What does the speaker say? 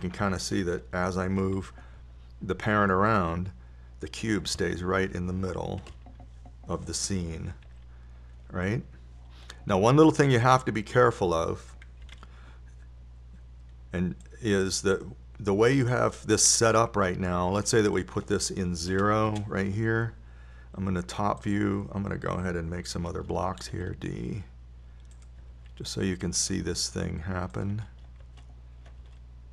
You can kind of see that as I move the parent around, the cube stays right in the middle of the scene, right? Now, one little thing you have to be careful of is that the way you have this set up right now, let's say that we put this in 0 right here. I'm going to top view. I'm going to go ahead and make some other blocks here, D, just so you can see this thing happen.